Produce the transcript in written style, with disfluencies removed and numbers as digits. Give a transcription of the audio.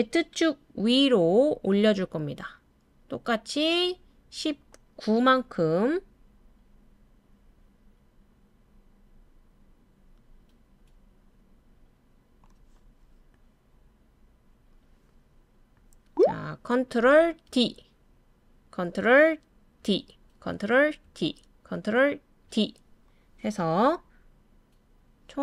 Z축 위로 올려줄 겁니다. 똑같이 19만큼 자, 컨트롤 D, 컨트롤 D, 컨트롤 D, 컨트롤 D 해서